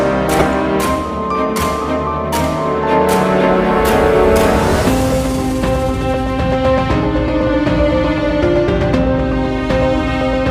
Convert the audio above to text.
(no speech)